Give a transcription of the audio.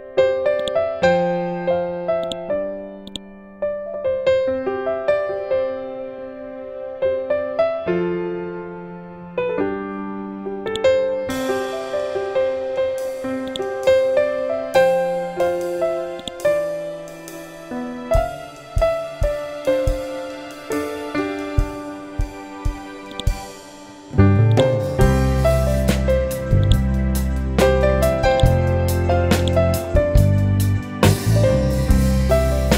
(no speech)